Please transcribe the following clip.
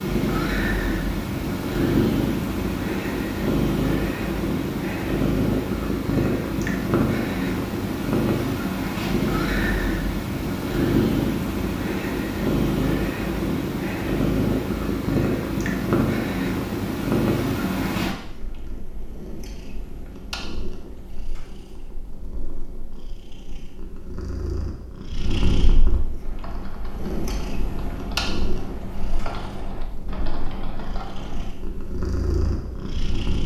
(no speech)